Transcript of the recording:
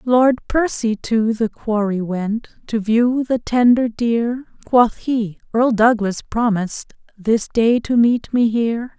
Lord Percy to the quarry went, to view the tender deer. Quoth he, Earl Douglas promised this day to meet me here.